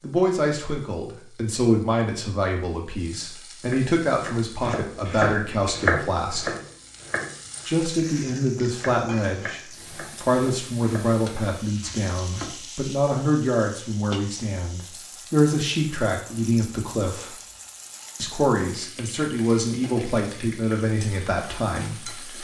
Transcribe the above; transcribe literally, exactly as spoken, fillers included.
The boy's eyes twinkled, and so would mine at so valuable a piece, and he took out from his pocket a battered cowskin flask. Just at the end of this flat ledge, farthest from where the bridle path leads down, but not a hundred yards from where we stand, there is a sheep track leading up the cliff. These quarries, and certainly was an evil plight to take note of anything at that time,